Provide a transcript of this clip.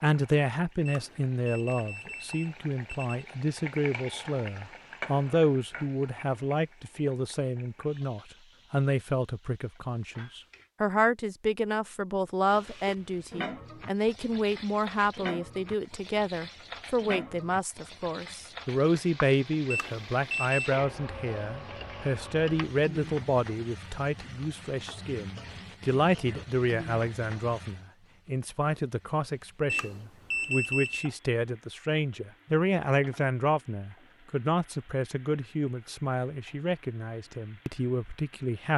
and their happiness in their love seemed to imply a disagreeable slur on those who would have liked to feel the same and could not, and they felt a prick of conscience. Her heart is big enough for both love and duty, and they can wait more happily if they do it together, for wait they must, of course. The rosy baby with her black eyebrows and hair, her sturdy red little body with tight goose-flesh skin, delighted Darya Alexandrovna, in spite of the cross expression with which she stared at the stranger. Darya Alexandrovna could not suppress a good-humoured smile as she recognized him. He were particularly happy